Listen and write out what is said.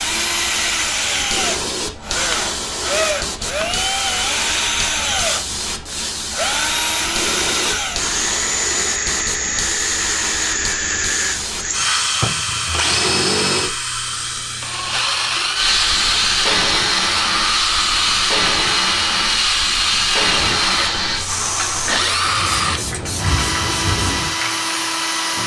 (no speech)